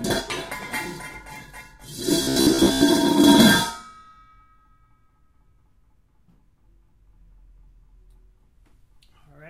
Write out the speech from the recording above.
(no speech)